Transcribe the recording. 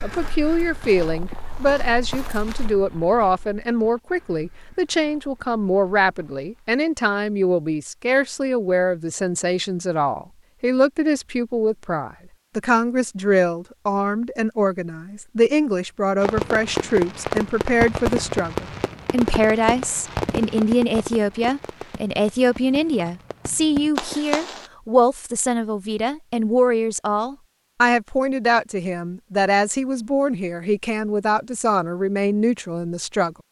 A peculiar feeling, but as you come to do it more often and more quickly, the change will come more rapidly, and in time you will be scarcely aware of the sensations at all. He looked at his pupil with pride. The Congress drilled, armed, and organized. The English brought over fresh troops and prepared for the struggle. In Paradise, in Indian Ethiopia, in Ethiopian India, see you here, Wolf the son of Ovida, and warriors all? I have pointed out to him that as he was born here, he can without dishonor remain neutral in the struggle.